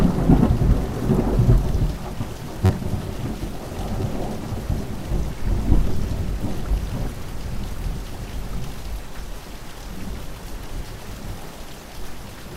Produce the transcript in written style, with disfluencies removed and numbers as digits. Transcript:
(no speech)